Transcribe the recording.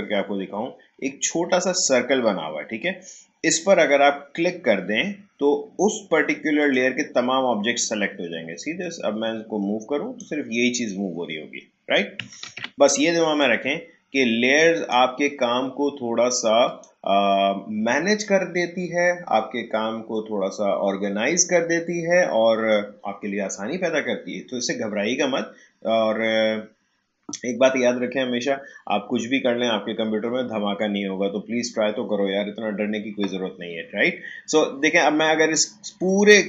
करके आपको दिखाऊं, एक छोटा सा सर्कल बना हुआ है, ठीक है। इस पर अगर आप क्लिक कर दें तो उस पर्टिकुलर लेयर के तमाम ऑब्जेक्ट्स सेलेक्ट हो जाएंगे सीधे। अब मैं इसको मूव करूं तो सिर्फ यही चीज मूव हो रही होगी, राइट। बस ये दिमाग में रखें कि लेयर्स आपके काम को थोड़ा सा मैनेज कर देती है, आपके काम को थोड़ा सा ऑर्गेनाइज कर देती है और आपके लिए आसानी पैदा करती है। तो इससे घबराइएगा मत। और एक बात याद रखें हमेशा, आप कुछ भी कर लें आपके कंप्यूटर में धमाका नहीं होगा, तो प्लीज ट्राई तो करो यार, इतना डरने की कोई जरूरत नहीं है, राइट। सो देखें, अब मैं अगर इस पूरे